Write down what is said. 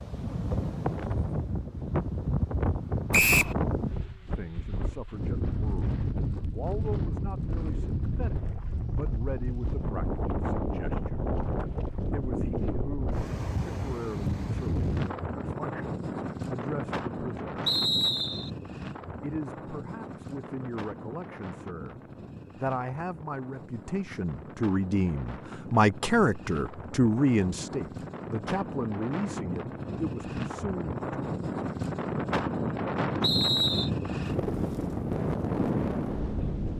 things in the suffragette world. Waldo was not merely sympathetic, but ready with the practical suggestion. It was he who, temporarily usurping his function, addressed the prisoner. It is perhaps within your recollection, sir, that I have my reputation to redeem, my character to reinstate. The chaplain releasing it was consumed to